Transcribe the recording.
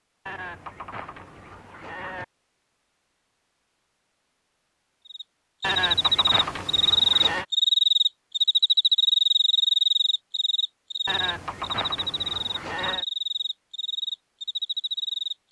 (no speech)